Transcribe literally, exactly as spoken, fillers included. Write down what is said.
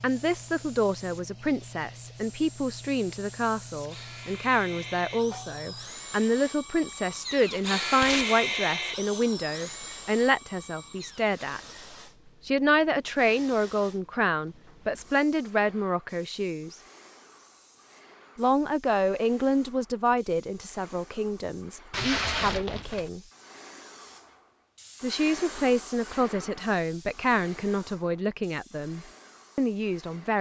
And this little daughter was a princess, and people streamed to the castle, and Karen was there also, and the little princess stood in her fine white dress in a window and let herself be stared at. She had neither a train nor a golden crown, but splendid red morocco shoes. Long ago, England was divided into several kingdoms, each having a king. The shoes were placed in a closet at home, but Karen could not avoid looking at them. Only used on very